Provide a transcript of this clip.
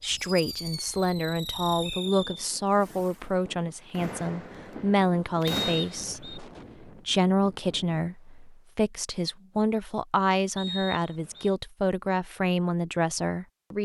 straight and slender and tall, with a look of sorrowful reproach on his handsome, melancholy face. General Kitchener fixed his wonderful eyes on her out of his gilt photograph frame on the dresser.